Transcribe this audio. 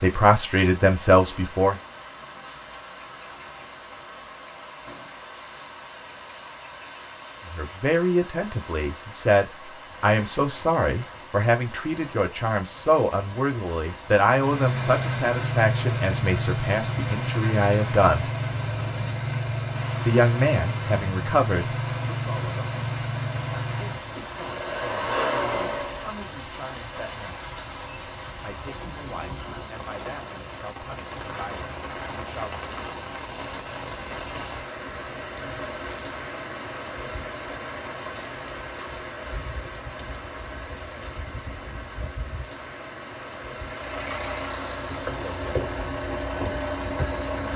They prostrated themselves before him. Very attentively, he said, "I am so sorry for having treated your charms so unworthily that I owe them such a satisfaction as may surpass the injury I have done." The young man, having recovered, looked all around. By taking your wife, and by that you shall punish the rider. You shall.